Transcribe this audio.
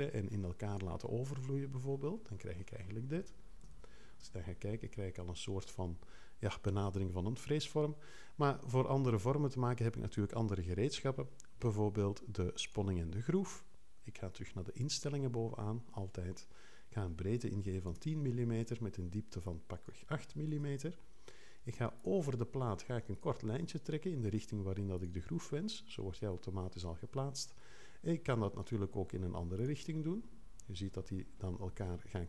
en in elkaar laten overvloeien bijvoorbeeld, dan krijg ik eigenlijk dit. Als ik dan ga kijken, krijg ik al een soort van benadering van een freesvorm. Maar voor andere vormen te maken heb ik natuurlijk andere gereedschappen. Bijvoorbeeld de sponning en de groef. Ik ga terug naar de instellingen bovenaan, altijd. Ik ga een breedte ingeven van 10 mm met een diepte van pakweg 8 mm. Ik ga over de plaat een kort lijntje trekken in de richting waarin dat ik de groef wens. Zo wordt hij automatisch al geplaatst. Ik kan dat natuurlijk ook in een andere richting doen. Je ziet dat die dan elkaar gaan